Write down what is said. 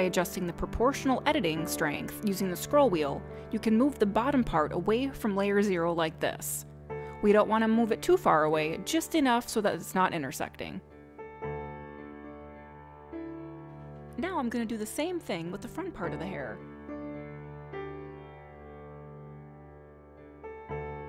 By adjusting the proportional editing strength using the scroll wheel, you can move the bottom part away from layer 0 like this. We don't want to move it too far away, just enough so that it's not intersecting. Now I'm going to do the same thing with the front part of the hair.